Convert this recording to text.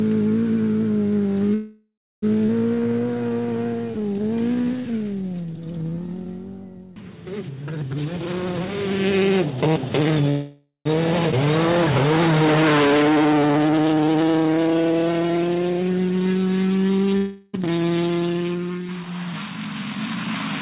(no speech)